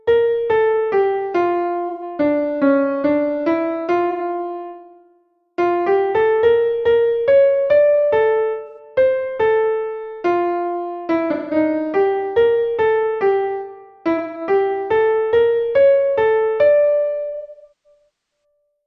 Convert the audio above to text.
(no speech)